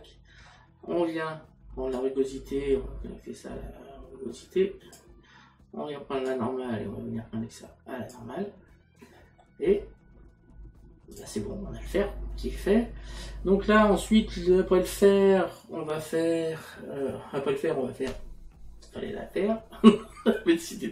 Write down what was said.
On vient prendre la rugosité, on va connecter ça à la rugosité. On vient prendre la normale et on va venir connecter ça à la normale. Et là c'est bon, on a le fer qui est fait. Donc là ensuite, après le fer, on va faire... fallait la faire.